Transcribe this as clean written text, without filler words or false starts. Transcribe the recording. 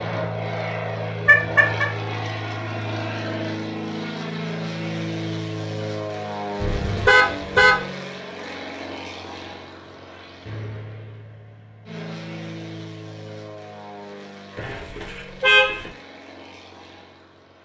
(no speech)